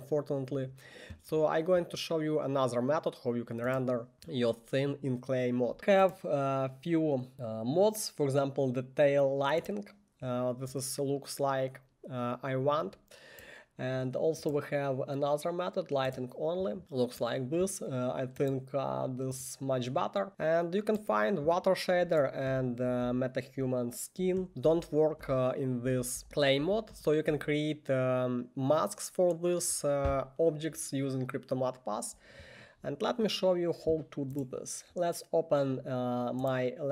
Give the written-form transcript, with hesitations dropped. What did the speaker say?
unfortunately. So I'm going to show you another method how you can render your scene in clay mode. I have a few mods, for example the tail lighting. Looks like I want. And also we have another method, lighting only, looks like this. I think this much better. And you can find water shader and MetaHuman skin don't work in this clay mode, so you can create masks for these objects using Cryptomatte Pass. And let me show you how to do this. Let's open my